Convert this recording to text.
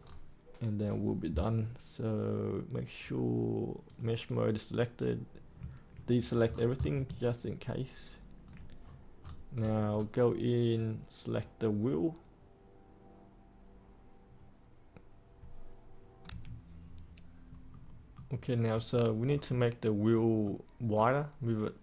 and then we'll be done. So make sure mesh mode is selected, deselect everything just in case. Now go in, select the wheel, okay. Now so we need to make the wheel wider, move it